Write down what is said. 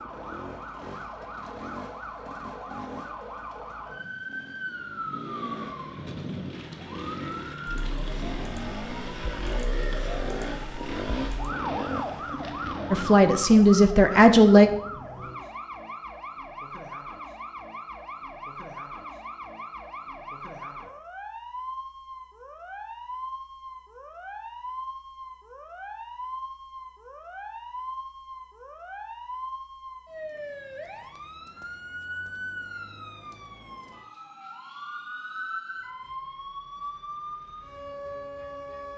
Their flight, it seemed as if their agile leg...